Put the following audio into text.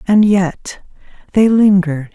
And yet they lingered